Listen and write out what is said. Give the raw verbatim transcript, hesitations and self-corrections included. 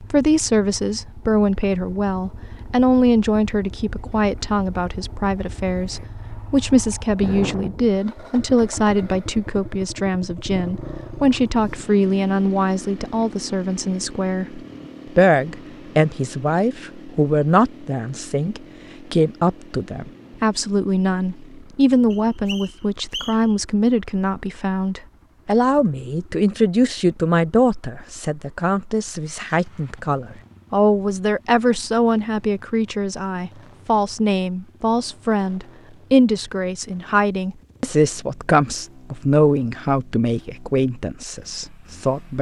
For these services, Berwin paid her well, and only enjoined her to keep a quiet tongue about his private affairs, which Missus Kebby usually did, until excited by two copious drams of gin, when she talked freely and unwisely to all the servants in the square. Berg and his wife, who were not dancing, came up to them. Absolutely none. Even the weapon with which the crime was committed could not be found. "Allow me to introduce you to my daughter," said the Countess with heightened color. Oh, was there ever so unhappy a creature as I? False name, false friend, in disgrace, in hiding. "This is what comes of knowing how to make acquaintances," thought